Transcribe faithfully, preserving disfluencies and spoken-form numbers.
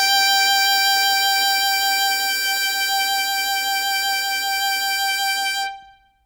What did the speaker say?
(no speech)